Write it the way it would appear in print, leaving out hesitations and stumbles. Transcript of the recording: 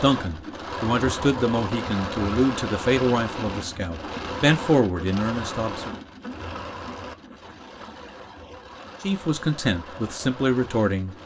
Duncan, who understood the Mohican to allude to the fatal rifle of the scout, bent forward in earnest observation. The chief was content with simply retorting,